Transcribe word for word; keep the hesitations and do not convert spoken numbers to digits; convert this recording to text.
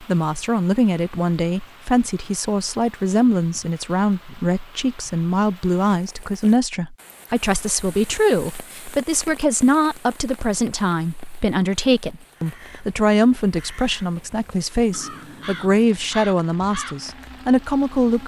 The master, on looking at it one day, fancied he saw a slight resemblance in its round red cheeks and mild blue eyes to Clytemnestra. I trust this will be true, but this work has not, up to the present time, been undertaken. The triumphant expression on McSnagley's face, a grave shadow on the master's, and a comical look